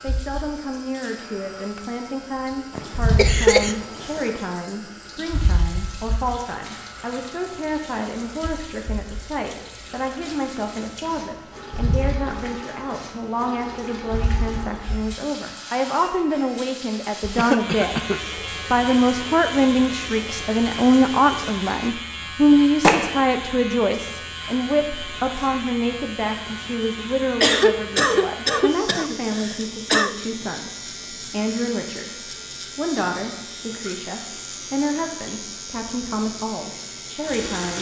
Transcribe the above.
They seldom come nearer to it than planting time, harvest time, cherry time, springtime, or fall time. I was so terrified and horror-stricken at the sight that I hid myself in a closet, and dared not venture out till long after the bloody transaction was over. I have often been awakened at the dawn of day by the most heart-rending shrieks of an aunt of mine, whom we used to tie up to a joist, and whip upon her naked back till she was literally covered with blood. The Massey family consisted of 2 sons, Andrew and Richard, 1 daughter, Lucretia, and her husband, Captain Thomas Auld. Cherry time